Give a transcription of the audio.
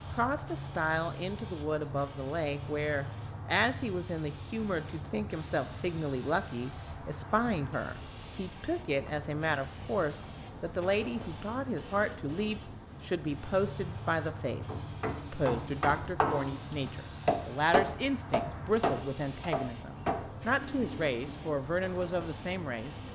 crossed a stile into the wood above the lake where, as he was in the humor to think himself signally lucky, espying her, he took it as a matter of course that the lady who taught his heart to leap should be posted by the fates. Opposed to Dr. Corney's nature, the latter's instincts bristled with antagonism. Not to his race, for Vernon was of the same race,